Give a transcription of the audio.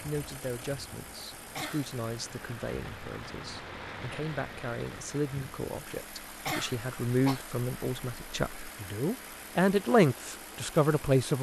noted their adjustments, scrutinised the conveying apparatus, and came back carrying a cylindrical object which he had removed from an automatic chuck. And at length discovered a place of